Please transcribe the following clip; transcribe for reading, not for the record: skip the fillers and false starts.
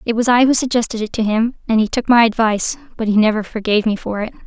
It was I who suggested it to him, and he took my advice, but he never forgave me for it.